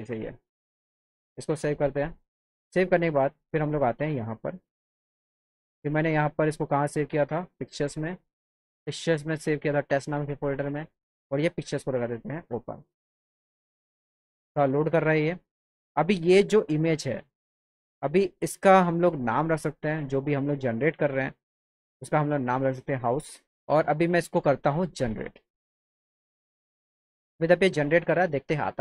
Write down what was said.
सही है। इसको सेव करते हैं। सेव करने के बाद फिर हम लोग आते हैं यहाँ पर। फिर मैंने यहाँ पर इसको कहाँ सेव किया था, पिक्चर्स में सेव किया था, टेस्ट नाम के फोल्डर में। और ये पिक्चर्स को लगा देते हैं ओपन। तो लोड कर रहा है ये। अभी ये जो इमेज है, अभी इसका हम लोग नाम रख सकते हैं, जो भी हम लोग जनरेट कर रहे हैं उसका हम लोग नाम रख सकते हैं हाउस। और अभी मैं इसको करता हूँ जनरेट। अभी तक ये जनरेट कर रहा है, देखते हैं आता